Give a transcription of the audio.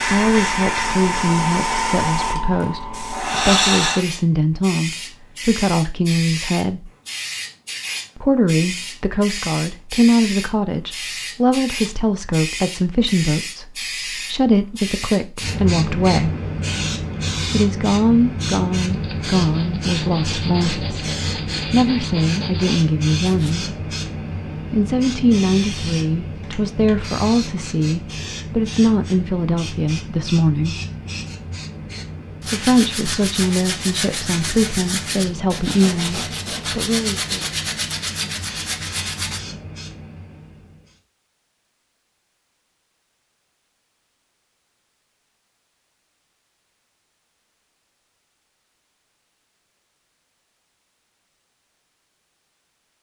I always helped clean some huts that was proposed, especially Citizen Danton, who cut off King Louis's head. Cordery, the Coast Guard, came out of the cottage, leveled his telescope at some fishing boats, shut it with a click, and walked away. It is gone, gone, gone with lost Atlantis. Never say I didn't give you warning. In 1793, 'twas there for all to see, but it's not in Philadelphia this morning. The French were searching American ships on pretense they was helping England, but really